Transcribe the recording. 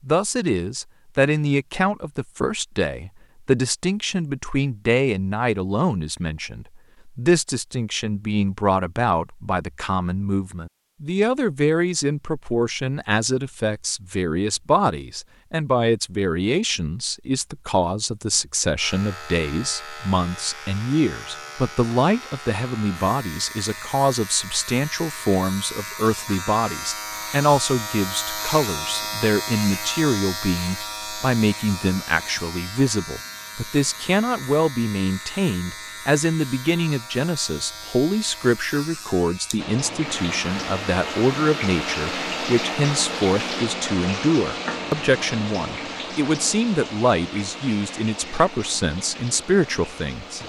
Thus it is that in the account of the first day, the distinction between day and night alone is mentioned, this distinction being brought about by the common movement. The other varies in proportion as it affects various bodies, and by its variations is the cause of the succession of days, months, and years. But the light of the heavenly bodies is a cause of substantial forms of earthly bodies, and also gives to colors their immaterial being by making them actually visible. But this cannot well be maintained, as in the beginning of Genesis, Holy Scripture records the institution of that order of nature which henceforth is to endure. Objection 1. It would seem that light is used in its proper sense in spiritual things.